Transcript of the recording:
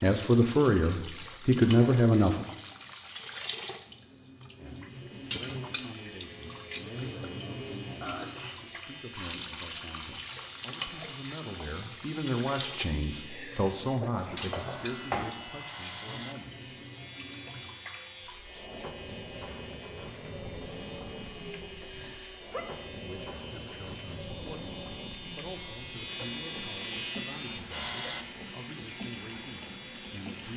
As for the furrier, he could never have enough. Even their watch chains felt so hot that they could scarcely bear to touch them for a moment. The witch's temperature was important, but also to the singular power which the body possesses of resisting great heat and of breathing.